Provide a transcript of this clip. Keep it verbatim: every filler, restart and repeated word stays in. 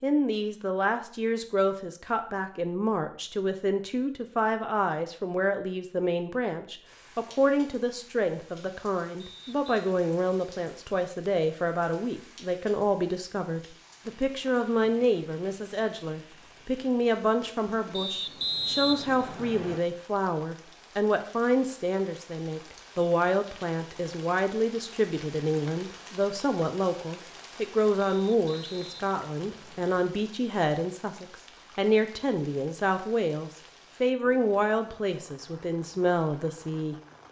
In these the last year's growth is cut back in March to within two to five eyes from where it leaves the main branch, according to the strength of the kind; but by going round the plants twice a day for about a week they can all be discovered. The picture of my neighbour, Missus Edgeler, picking me a bunch from her bush, shows how freely they flower, and what fine standards they make. The wild plant is widely distributed in England, though somewhat local. It grows on moors in Scotland, and on Beachy Head in Sussex, and near Tenby in South Wales, favouring wild places within smell of the sea.